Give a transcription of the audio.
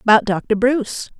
about Dr. Bruce.